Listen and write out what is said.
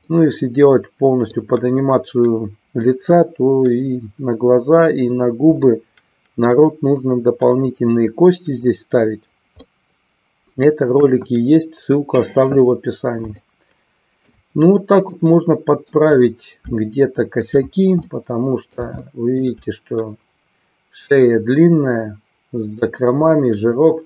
Ну, если делать полностью под анимацию лица, то и на глаза, и на губы, на рот нужно дополнительные кости здесь ставить. Это ролики есть, ссылку оставлю в описании. Ну, вот так вот можно подправить где-то косяки, потому что вы видите, что шея длинная, с закромами, жирок.